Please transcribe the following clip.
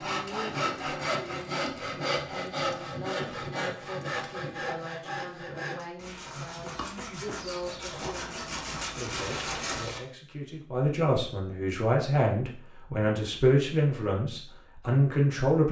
Believers included loudly before the king. A large number of lions, cows, and bulls were killed. Others were executed by the draughtsman, whose right hand, when under spiritual influence, uncontrollably